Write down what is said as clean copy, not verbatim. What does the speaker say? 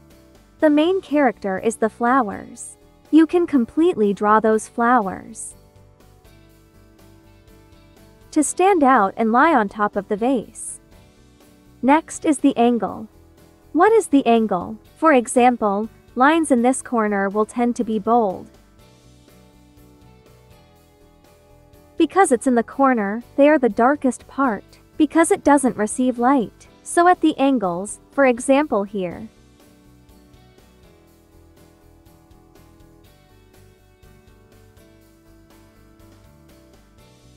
The main character is the flowers. You can completely draw those flowers to stand out and lie on top of the vase. Next is the angle. What is the angle? For example, lines in this corner will tend to be bold. Because it's in the corner, they are the darkest part, because it doesn't receive light. So at the angles, for example here,